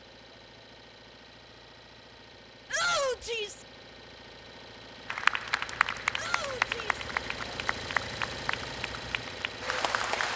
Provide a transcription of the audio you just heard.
Oh, jeez! Oh, jeez!